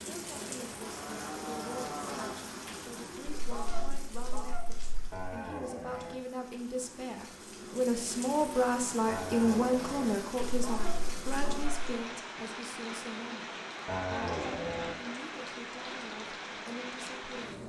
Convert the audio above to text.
In despair, with a small brass light in one corner caught his eye, gradually skimmed as he saw someone. Immediately died and then disappeared.